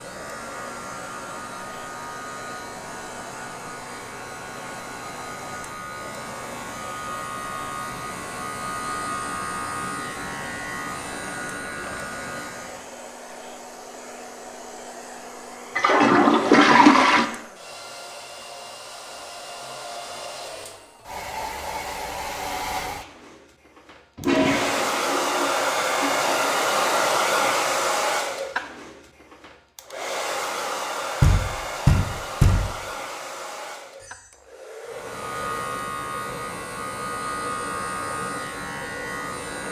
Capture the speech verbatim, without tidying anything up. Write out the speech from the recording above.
(no speech)